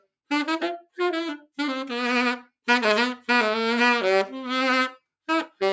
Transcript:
(no speech)